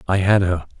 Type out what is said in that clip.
I had a